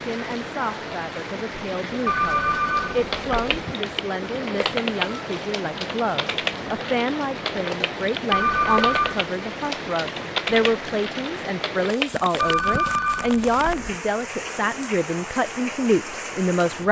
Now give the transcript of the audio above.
thin and soft fabric of a pale blue color. It clung to the slender, lissome young figure like a glove. A fan-like train of great length almost covered the hearthrug. There were plaitings and frillings all over it, and yards of delicate satin ribbon cut into loops in the most